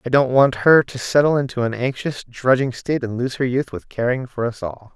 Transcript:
I don't want her to settle into an anxious, drudging state and lose her youth with caring for us all.